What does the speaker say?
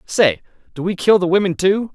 Say, do we kill the women too?